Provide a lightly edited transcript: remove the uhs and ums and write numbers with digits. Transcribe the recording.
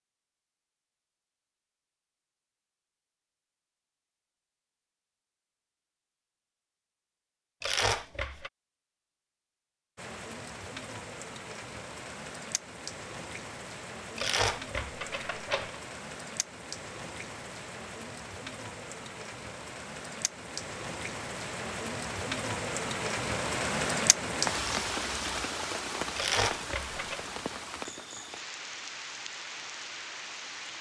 (no speech)